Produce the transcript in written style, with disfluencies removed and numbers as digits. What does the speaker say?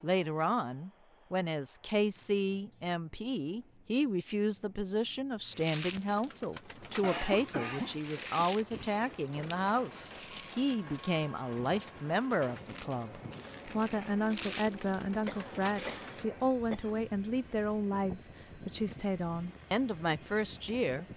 Later on, when as KCMP, he refused the position of standing counsel to a paper which he was always attacking in the House. He became a life member of the club. Mother and Uncle Edgar and Uncle Fred, they all went away and lived their own lives, but she stayed on. End of my first year,